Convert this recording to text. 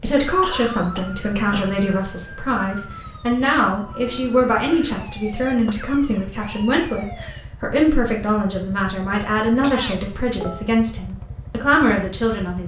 It had cost her something to encounter Lady Russell's surprise, and now, if she were by any chance to be thrown into company with Captain Wentworth, her imperfect knowledge of the matter might add another shade of prejudice against him. The clamour of the children on his